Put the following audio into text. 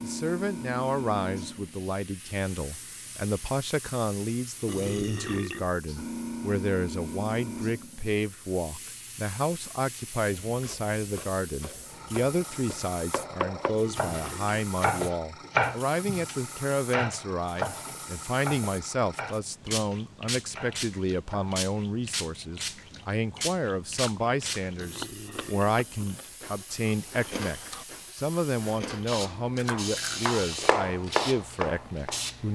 The servant now arrives with the lighted candle, and the Pasha Khan leads the way into his garden, where there is a wide brick-paved walk. The house occupies one side of the garden. The other 3 sides are enclosed by a high mud wall. Arriving at the caravanserai and finding myself thus thrown unexpectedly upon my own resources, I inquire of some bystanders where I can obtain ekmek. Some of them want to know how many liras I will give for ekmek.